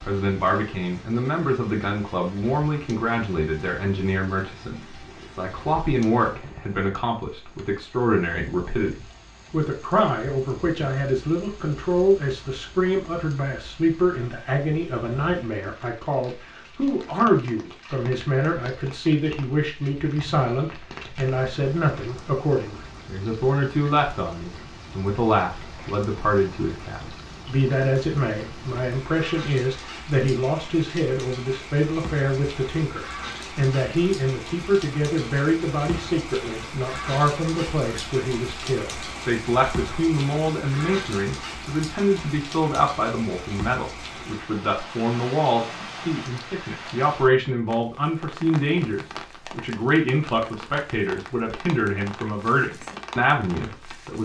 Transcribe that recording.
President Barbicane and the members of the gun club warmly congratulated their engineer Murchison. Cyclopean work had been accomplished with extraordinary rapidity. With a cry over which I had as little control as the scream uttered by a sleeper in the agony of a nightmare, I called, "Who are you?" From his manner I could see that he wished me to be silent, and I said nothing accordingly. "There's a thorn or two left on me," and with a laugh, Blood departed to his cabin. Be that as it may, my impression is that he lost his head over this fatal affair with the tinker, and that he and the keeper together buried the body secretly, not far from the place where he was killed. Space left between the mold and the masonry was intended to be filled up by the molten metal, which would thus form the walls, heat, and thickness. The operation involved unforeseen dangers, which a great influx of spectators would have hindered him from averting. An avenue